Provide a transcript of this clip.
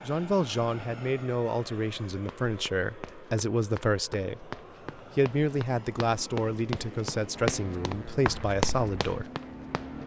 Jean Valjean had made no alterations in the furniture, as it was the first day. He had merely had the glass door leading to Cosette's dressing room placed by a solid door.